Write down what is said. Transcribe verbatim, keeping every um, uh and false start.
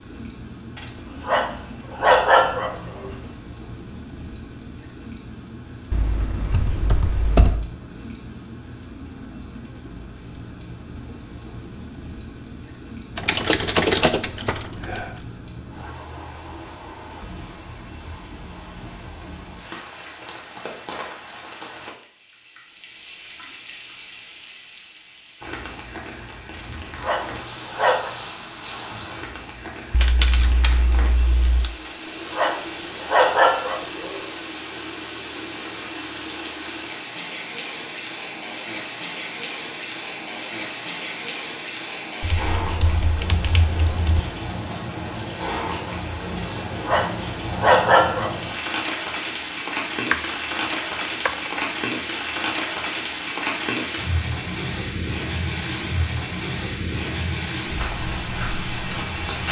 (no speech)